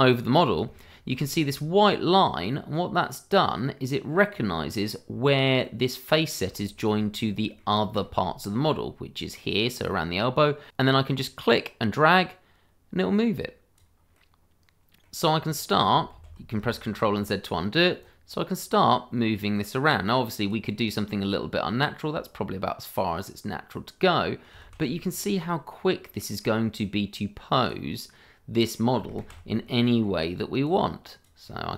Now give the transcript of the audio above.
over the model, you can see this white line, and what that's done is it recognises where this face set is joined to the other parts of the model, which is here, so around the elbow, and then I can just click and drag, and it'll move it. So I can start, you can press Ctrl and Z to undo it, so I can start moving this around. Now obviously we could do something a little bit unnatural, that's probably about as far as it's natural to go, but you can see how quick this is going to be to pose this model in any way that we want. So I